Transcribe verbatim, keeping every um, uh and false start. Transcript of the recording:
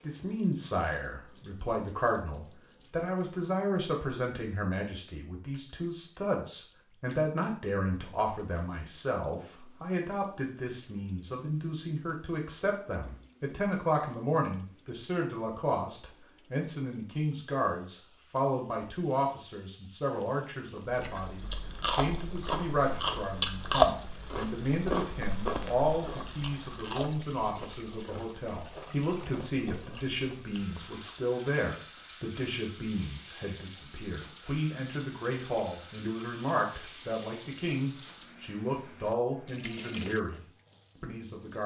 "This means, sire," replied the Cardinal, "that I was desirous of presenting her Majesty with these two studs, and that, not daring to offer them myself, I adopted this means of inducing her to accept them." At ten o'clock in the morning, the Sieur de la Coste, ensign in the King's Guards, followed by two officers and several archers of that body, came to the city registrar in Lucon, and demanded of him all the keys of the rooms and offices of the hotel. He looked to see if the dish of beans was still there. The dish of beans had disappeared. The Queen entered the great hall, and it was remarked that, like the King, she looked dull and even weary. Companies of the Guard